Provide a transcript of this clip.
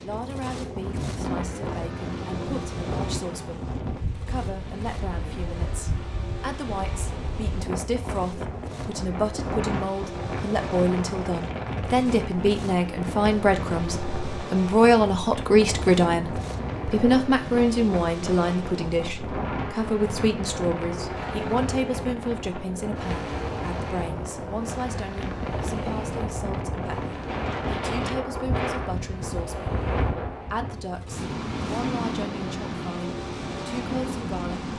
Lard around with beef, slices of bacon and put in a large saucepan. Cover and let brown a few minutes. Add the whites, beaten to a stiff froth, put in a buttered pudding mould and let boil until done. Then dip in beaten egg and fine breadcrumbs and broil on a hot greased gridiron. Dip enough macaroons in wine to line the pudding dish. Cover with sweetened strawberries. Heat 1 tablespoonful of drippings in a pan. Add the brains, 1 sliced onion, some parsley, salt and pepper. Heat 2 tablespoonfuls of butter in a saucepan. Add the ducks, 1 large onion chopped fine, 2 cloves of garlic,